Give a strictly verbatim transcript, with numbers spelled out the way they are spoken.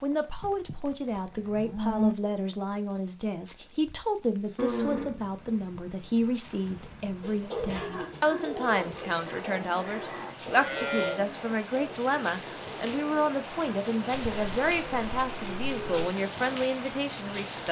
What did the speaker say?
When the poet pointed out the great pile of letters lying on his desk, he told them that this was about the number that he received every day. "A thousand times, Count," returned Albert, "you extricated us from a great dilemma, and we were on the point of inventing a very fantastic vehicle when your friendly invitation reached us.